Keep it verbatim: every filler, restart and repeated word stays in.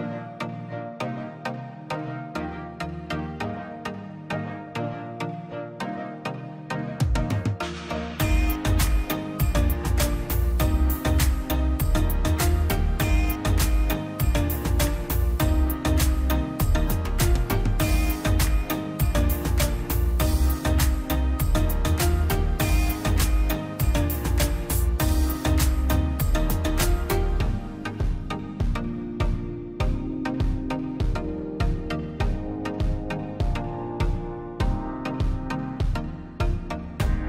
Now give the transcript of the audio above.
(no speech)